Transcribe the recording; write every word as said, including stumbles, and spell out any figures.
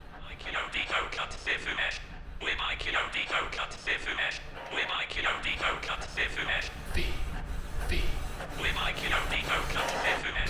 V V